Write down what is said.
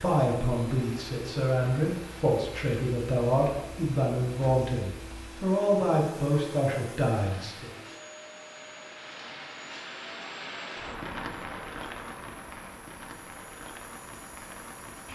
5 upon beads fit Sir Andrew, false trick with a bellard, he banner vaunted. For all thy boast thou shalt die instead.